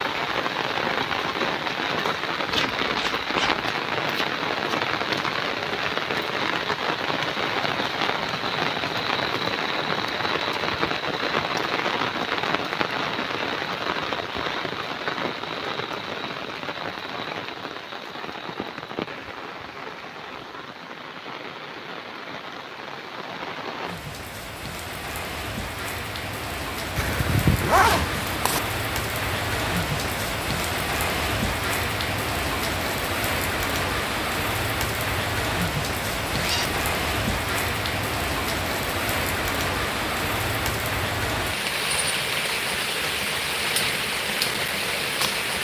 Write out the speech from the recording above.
(no speech)